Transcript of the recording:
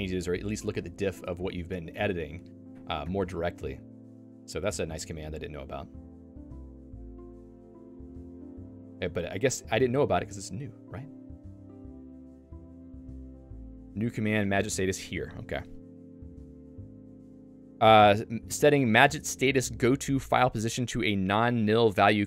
changes, or at least look at the diff of what you've been editing more directly. So that's a nice command I didn't know about. But I guess I didn't know about it because it's new, right? New command, Magit status here. Okay. Setting Magit status go to file position to a non-nil value